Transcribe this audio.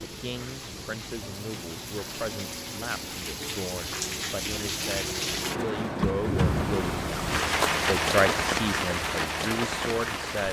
The kings, princes, and nobles who were present laughed at this scorn, but the English said, "Will you go or will you not?" They tried to seize him, but he drew his sword and said,